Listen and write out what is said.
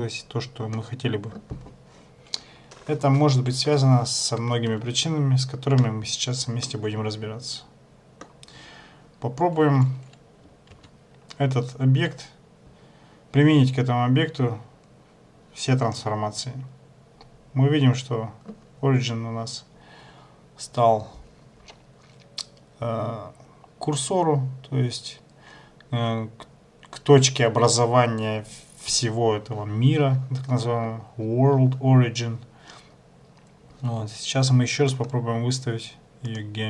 то, что мы хотели бы. Это может быть связано со многими причинами, с которыми мы сейчас вместе будем разбираться. Попробуем этот объект применить к этому объекту все трансформации. Мы видим, что Origin у нас стал курсору, то есть к точке образования всего этого мира, так называемого World Origin. Вот. Сейчас мы еще раз попробуем выставить ее